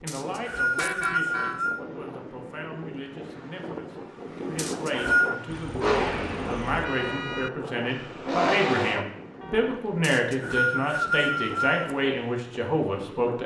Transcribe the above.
In the light of recent history, what was the profound religious significance of his grace to the world, the migration represented by Abraham? The biblical narrative does not state the exact way in which Jehovah spoke to